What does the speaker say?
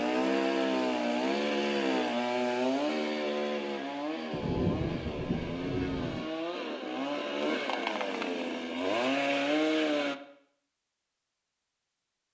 (no speech)